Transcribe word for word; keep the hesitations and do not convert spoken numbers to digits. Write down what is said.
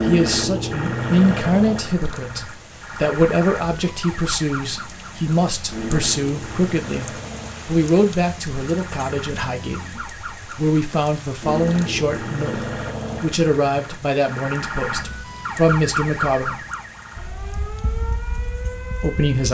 He is such an incarnate hypocrite that whatever object he pursues, he must pursue crookedly. We rode back to her little cottage at Highgate, where we found the following short note, which had arrived by that morning's post, from Mister Micawber. Opening his